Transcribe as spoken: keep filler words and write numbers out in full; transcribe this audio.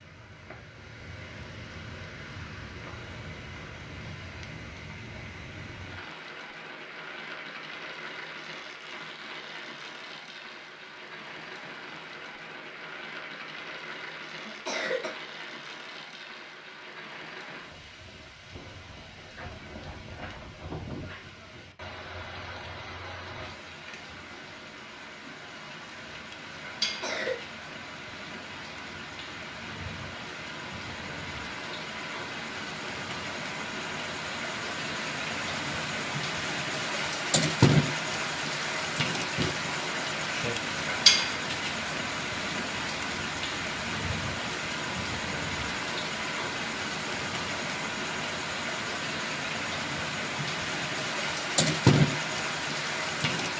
(no speech)